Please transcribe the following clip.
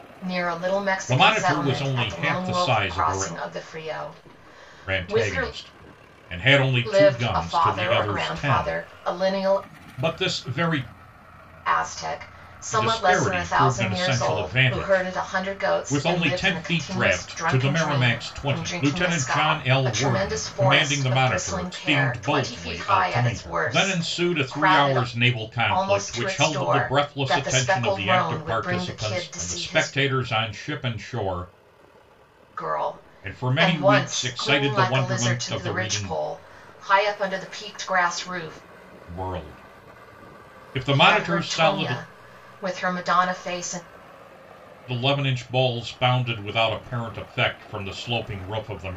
near a little Mexican settlement at the Lone Wolf crossing of the Frio. Antagonist, and had only 2 guns to the other's 10. A lineal but this very Aztec, somewhat less than 1,000 years old, who herded 100 goats with only 10 feet draft to the Merrimack's 20. Lieutenant John L. Worden, commanding the Monitor, steamed boldly out to meet her. Then ensued a 3 hours naval conflict, which held the breathless attention of the active participants and the spectators on ship and shore, and for many weeks excited the wonderment of the ridgepole, high up under the peaked grass roof world. If the Monitor's solid with her Madonna face and the 11-inch balls bounded without apparent effect from the sloping roof of the